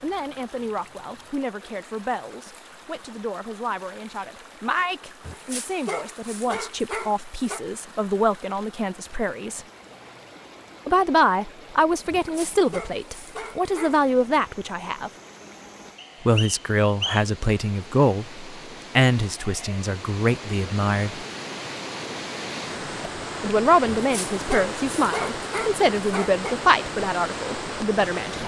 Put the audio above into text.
And then Anthony Rockwell, who never cared for bells, went to the door of his library and shouted, "Mike!" in the same voice that had once chipped off pieces of the welkin on the Kansas prairies. "By the by, I was forgetting the silver plate. What is the value of that which I have?" "Well, his grill has a plating of gold, and his twistings are greatly admired." And when Robin demanded his purse, he smiled, and said it would be better to fight for that article, and the better man to